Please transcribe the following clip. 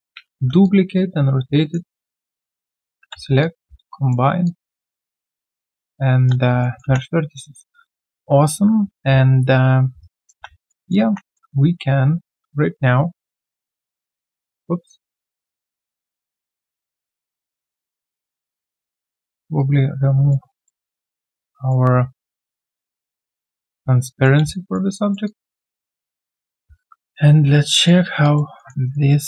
duplicate and rotate it, select, combine, and merge vertices. Awesome. And yeah, we can right now, oops, probably remove our transparency for this object, and let's check how this